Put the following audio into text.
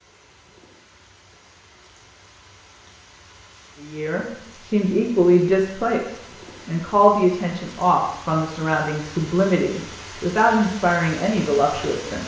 The year seemed equally displaced and called the attention off from the surrounding sublimity without inspiring any voluptuous sense.